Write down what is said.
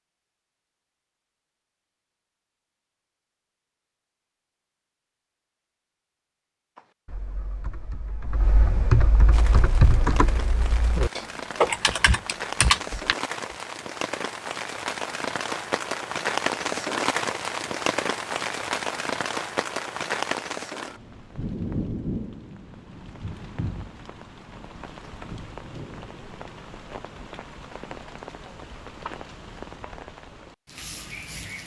(no speech)